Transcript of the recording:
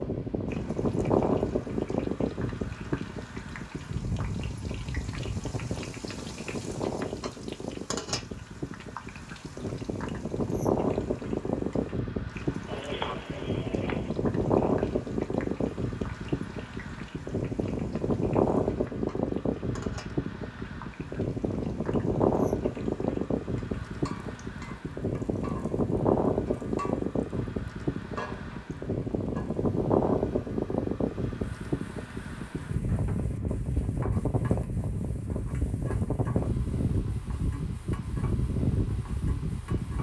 (no speech)